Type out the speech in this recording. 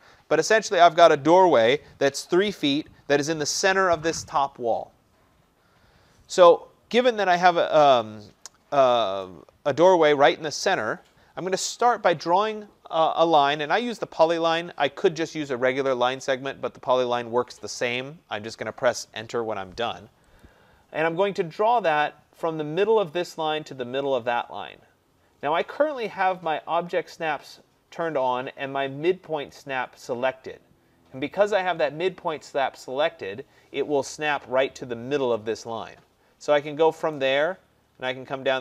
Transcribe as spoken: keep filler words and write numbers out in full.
But essentially I've got a doorway that's three feet that is in the center of this top wall. So given that I have a, um, uh, a doorway right in the center, I'm going to start by drawing uh, a line, and I use the polyline. I could just use a regular line segment, but the polyline works the same. I'm just going to press enter when I'm done. And I'm going to draw that from the middle of this line to the middle of that line. Now I currently have my object snaps turned on and my midpoint snap selected. And because I have that midpoint snap selected, it will snap right to the middle of this line. So I can go from there and I can come down